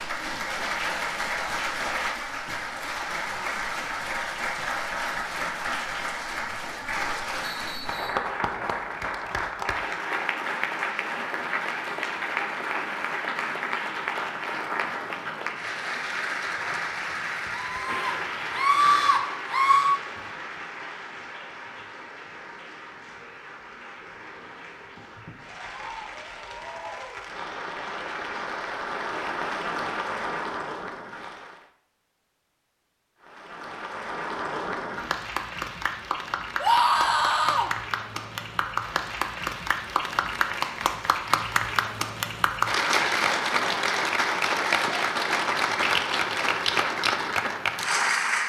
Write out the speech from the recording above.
(no speech)